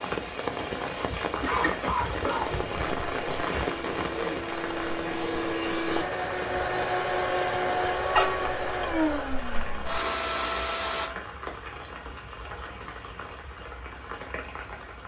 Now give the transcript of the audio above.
(no speech)